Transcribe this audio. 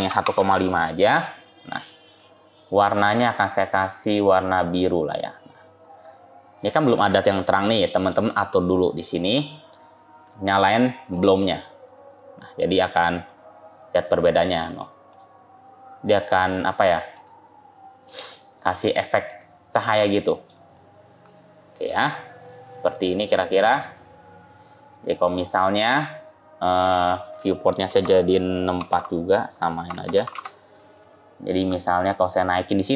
1,5 aja. Nah, warnanya akan saya kasih warna biru lah ya. Ini kan belum ada yang terang nih, teman-teman atur dulu di sini. Nyalain belumnya. Nah, jadi akan lihat perbedaannya. Dia akan apa ya? Kasih efek cahaya gitu. Oke ya. Seperti ini kira-kira. Jadi kalau misalnya viewportnya saya jadiin 4 juga, samain aja. Jadi misalnya kalau saya naikin di sini